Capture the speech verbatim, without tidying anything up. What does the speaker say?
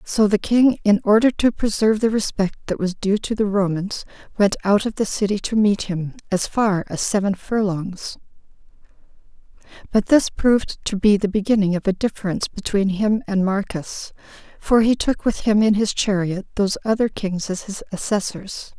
So the king, in order to preserve the respect that was due to the Romans, went out of the city to meet him, as far as seven furlongs. But this proved to be the beginning of a difference between him and Marcus, for he took with him in his chariot those other kings as his assessors.